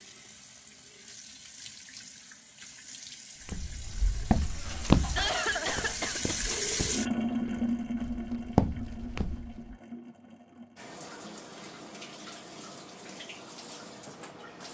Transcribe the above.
(no speech)